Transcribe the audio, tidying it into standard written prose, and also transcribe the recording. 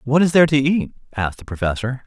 "What is there to eat?" asked the professor.